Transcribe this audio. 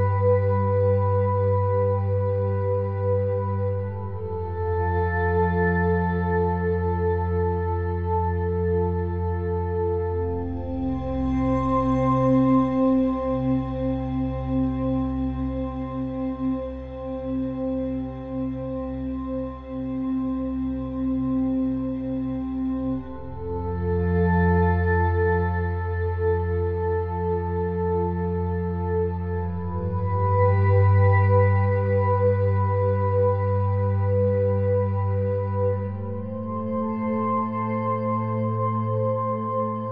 (no speech)